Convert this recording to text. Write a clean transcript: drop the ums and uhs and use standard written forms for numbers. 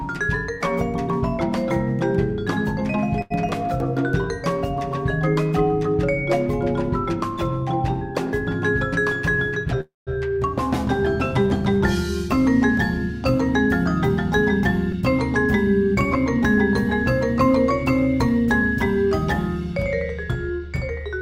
(no speech)